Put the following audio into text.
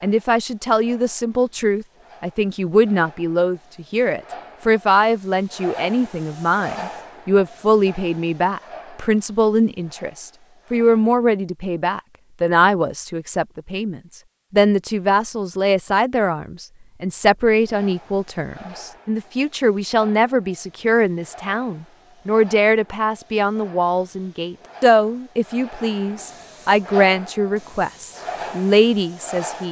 And if I should tell you the simple truth, I think you would not be loath to hear it. For if I have lent you anything of mine, you have fully paid me back, principal and interest, for you were more ready to pay back than I was to accept the payments. Then the two vassals lay aside their arms and separate on equal terms. In the future we shall never be secure in this town, nor dare to pass beyond the walls and gate. So, if you please, I grant your request. Lady, says he,